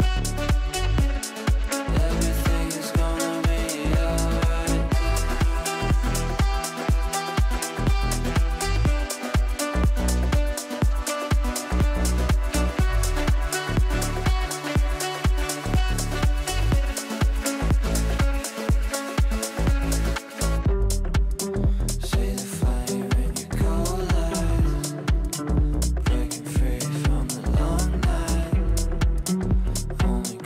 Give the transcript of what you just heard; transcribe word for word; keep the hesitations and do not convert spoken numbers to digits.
(no speech)